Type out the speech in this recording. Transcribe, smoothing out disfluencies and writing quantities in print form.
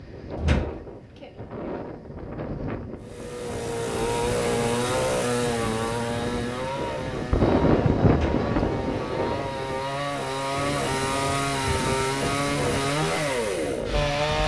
Okay.